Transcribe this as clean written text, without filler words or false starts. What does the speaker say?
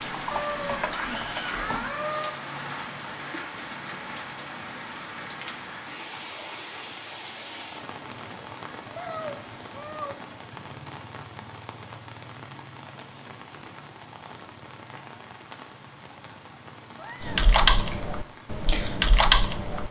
(no speech)